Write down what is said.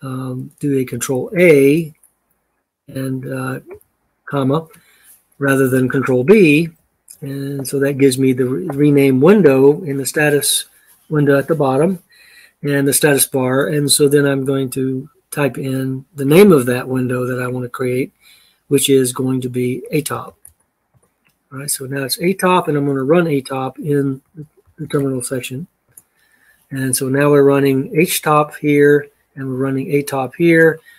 do a Control-A and comma, rather than Control-B. And so that gives me the rename window in the status window at the bottom and the status bar. And so then I'm going to type in the name of that window that I want to create, which is going to be ATOP. All right, so now it's ATOP, and I'm going to run ATOP in the terminal section. And so now we're running HTOP here, and we're running ATOP here.